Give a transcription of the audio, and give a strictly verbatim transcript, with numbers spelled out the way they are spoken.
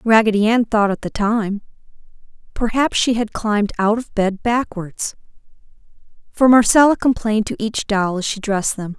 Raggedy Ann thought at the time. Perhaps she had climbed out of bed backwards. For Marcella complained to each doll as she dressed them.